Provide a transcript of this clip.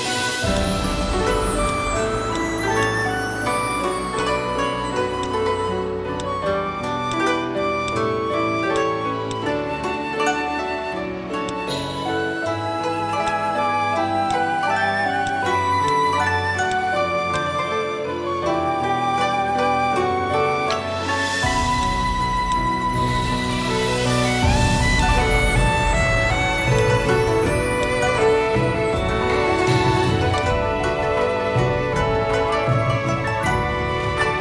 (no speech)